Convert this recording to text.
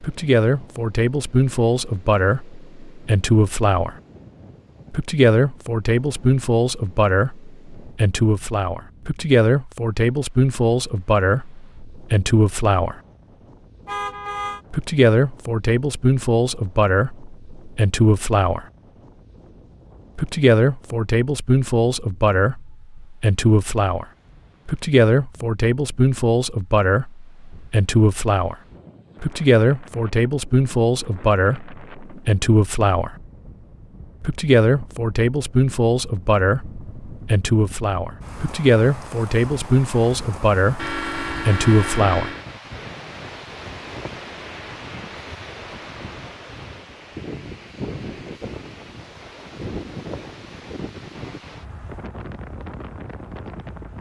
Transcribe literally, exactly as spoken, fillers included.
Cook together four tablespoonfuls of butter and two of flour. Cook together four tablespoonfuls of butter and two of flour. Cook together four tablespoonfuls of butter and two of flour. Cook together four tablespoonfuls of butter and two of flour. Cook together four tablespoonfuls of butter and two of flour. Cook together four tablespoonfuls of butter and two of flour. Cook together four tablespoonfuls of butter and two of flour. Cook together four tablespoonfuls of butter and two of flour. Cook together four tablespoonfuls of butter and two of flour.